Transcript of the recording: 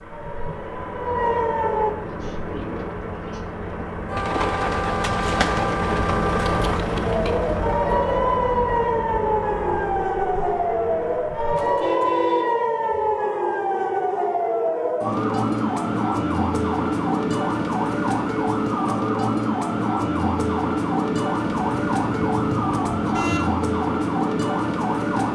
(no speech)